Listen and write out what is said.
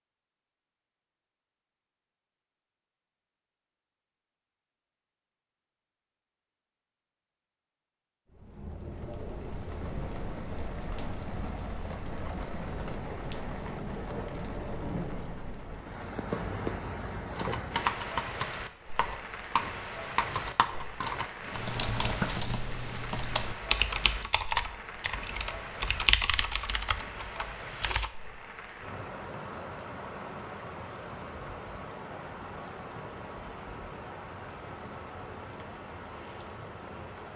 (no speech)